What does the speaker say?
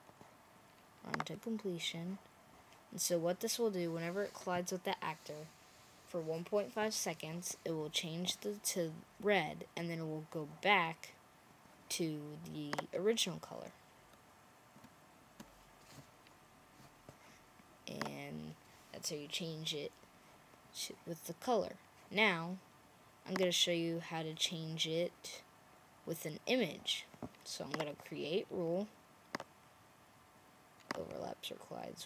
onto completion. And so what this will do, whenever it collides with the actor, for 1.5 seconds, it will change to red, and then it will go back to the original color. And that's how you change it with the color. Now, I'm going to show you how to change it with an image. So I'm going to create rule, overlaps or collides